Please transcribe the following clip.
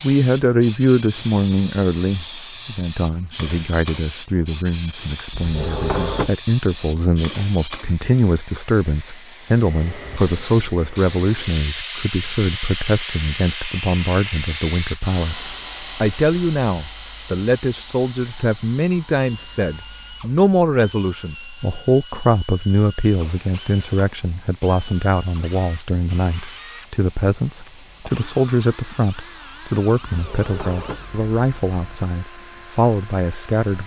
We had a review this morning early, went on as he guided us through the rooms and explained everything. At intervals in the almost continuous disturbance, Endelman, for the Socialist Revolutionaries, could be heard protesting against the bombardment of the Winter Palace. I tell you now, the Lettish soldiers have many times said, no more resolutions. A whole crop of new appeals against insurrection had blossomed out on the walls during the night. To the peasants, to the soldiers at the front, to the workmen of Petrograd, a rifle outside, followed by a scattered